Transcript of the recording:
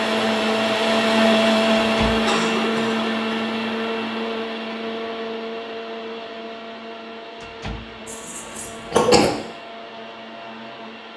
(no speech)